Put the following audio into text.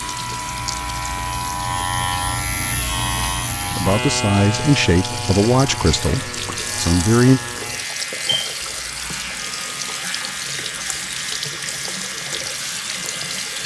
about the size and shape of a watch crystal. Some very